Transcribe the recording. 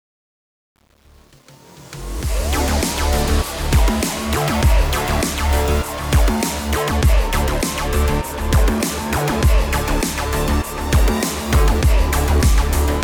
(no speech)